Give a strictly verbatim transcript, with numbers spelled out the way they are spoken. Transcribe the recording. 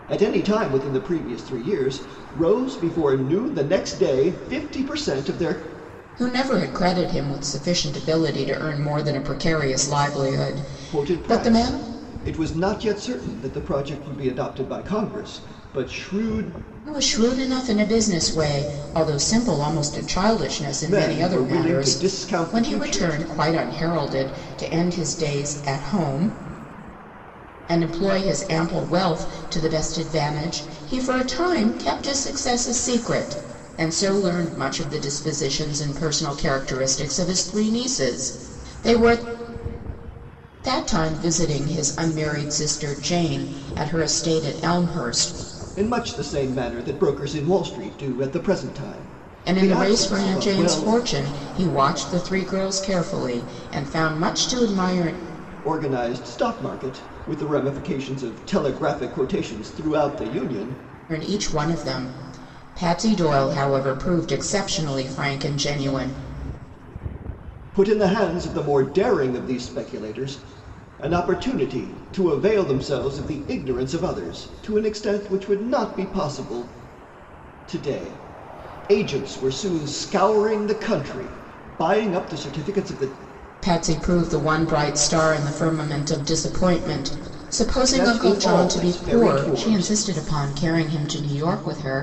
At any time within the previous three years, rose before noon the next day fifty percent of their... Who never had credited him with sufficient ability to earn more than a precarious livelihood. Quoted but the man... It was not yet certain that the project would be adopted by Congress, but shrewd... He was shrewd enough in a business way, although simple almost to childishness in many other matters, when he returned quite unheralded to end his days at home and employ his ample wealth to the best advantage, he for a time kept his success a secret, and so learned much of the dispositions and personal characteristics of his three nieces. They were at that time visiting his unmarried sister Jane at her estate at Elmhurst, in much the same manner that brokers in Wall Street do at the present time. And in the race for Aunt Jane's fortune, he watched the three girls carefully, and found much to admire. Organized stock market, with the ramifications of telegraphic quotations throughout the Union, in each one of them. Patsy Doyle, however, proved exceptionally frank and genuine. Put in the hands of the more daring of these speculators an opportunity to avail themselves of the ignorance of others to an extent which would not be possible today. Agents were soon scouring the country, buying up the certificates of the... Patsy proved the one bright star in the firmament of disappointment. Supposing Uncle John to be poor, she insisted upon carrying him to New York with her.